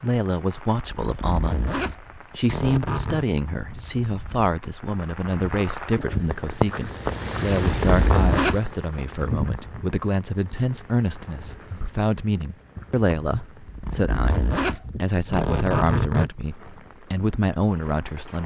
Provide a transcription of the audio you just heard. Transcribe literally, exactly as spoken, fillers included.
Layla was watchful of Alma. She seemed studying her to see how far this woman of another race differed from the Kosekin. Layla's dark eyes rested on me for a moment with a glance of intense earnestness and profound meaning. "Layla," said I, as I sat with our arms around me, and with my own around her slender